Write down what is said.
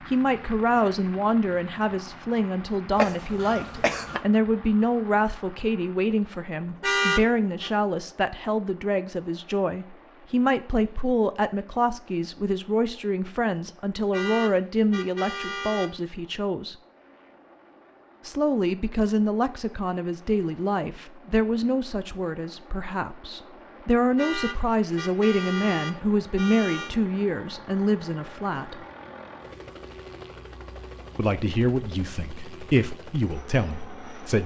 He might carouse and wander and have his fling until dawn if he liked, and there would be no wrathful Katy waiting for him, bearing the chalice that held the dregs of his joy. He might play pool at McCloskey's with his roistering friends until Aurora dimmed the electric bulbs if he chose. Slowly, because in the lexicon of his daily life there was no such word as perhaps. There are no surprises awaiting a man who has been married 2 years and lives in a flat. Would like to hear what you think, if you will tell me, said